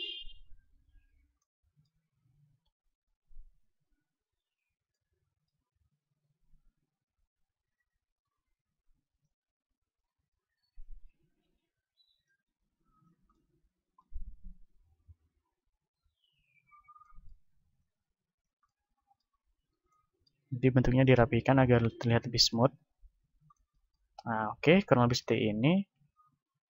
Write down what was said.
Jadi bentuknya dirapikan agar terlihat lebih smooth. Nah, oke, kurang lebih seperti ini.